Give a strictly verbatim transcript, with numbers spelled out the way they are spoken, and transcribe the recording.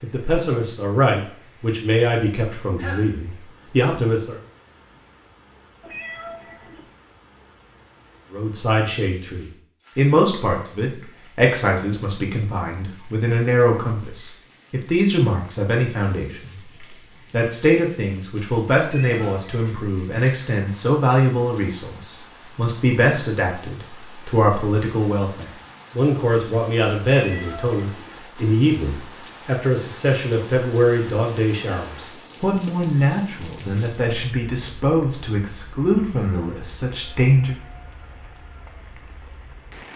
If the pessimists are right, which may I be kept from believing, the optimists are roadside shade tree. In most parts of it, excises must be confined within a narrow compass. If these remarks have any foundation, that state of things which will best enable us to improve and extend so valuable a resource must be best adapted to our political welfare. One course brought me out of bed in Daytona in the evening, after a succession of February dog-day showers. What more natural than that they should be disposed to exclude from the list such danger?